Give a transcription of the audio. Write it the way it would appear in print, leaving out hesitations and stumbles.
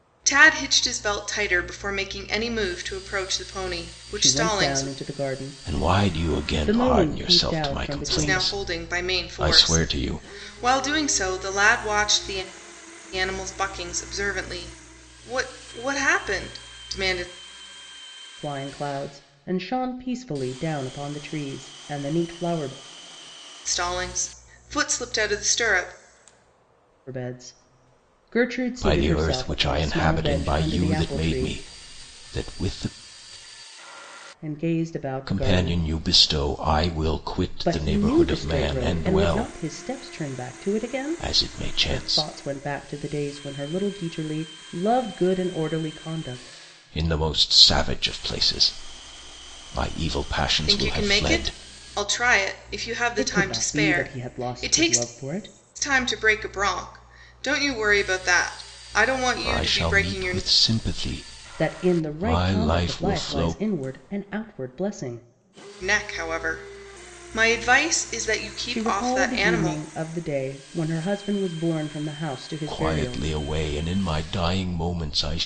Tad hitched his belt tighter before making any move to approach the pony, which Stallings into the garden. And why do you again harden yourself to my complaints? Was now holding by main force. I swear to you. While doing so, the lad watched the animal's buckings observantly. What happened? Demanded Flying Clouds, and shone peacefully down upon the trees and the neat flower Stallings' foot slipped out of the stirrup. Beds. Gertrude by the earth which I inhabit, and by you that made me, that with the and gazed about companion you bestow, I will quit the neighborhood of man and dwell. And his steps turned back to it again? As it may chance. Her thoughts went back to the days when her little Dieterle loved good and orderly conduct. In the most savage of places, my evil passions will have fled. Think you can make it? I'll try it, if you have the time to spare. It takes time to break a bronc. Don't you worry about that. I don't want you to be breaking your... with sympathy. That in the right life will flow lies inward and outward blessing. Neck, however. My advice is that you keep off that animal. Of the day when her husband was borne from the house to his burial. Quietly away, and in my dying moments I